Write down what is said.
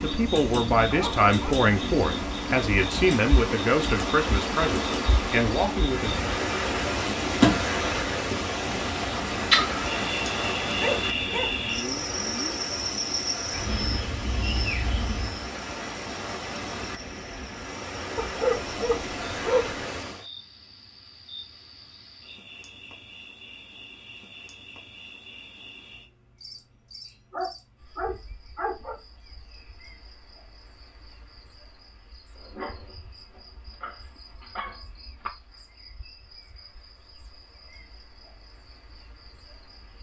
The people were by this time pouring forth, as he had seen them with the ghost of Christmas present, and walking with his...